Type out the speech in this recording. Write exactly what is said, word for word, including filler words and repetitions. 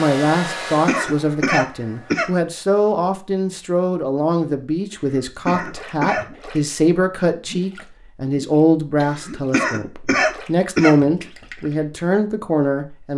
My last thoughts was of the captain, who had so often strode along the beach with his cocked hat, his saber-cut cheek, and his old brass telescope. Next moment, we had turned the corner and